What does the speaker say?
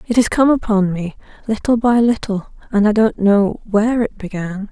It has come upon me, little by little, and I don't know where it began.